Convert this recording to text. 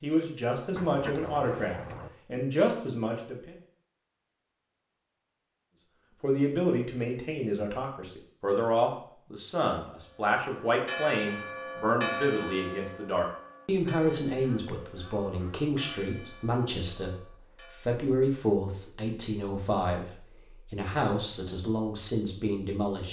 He was just as much of an autocrat, and just as much dependent for the ability to maintain his autocracy. Further off, the sun, a splash of white flame, burned vividly against the dark. William Harrison Ainsworth was born in King Street, Manchester, February 4th, 1805, in a house that has long since been demolished.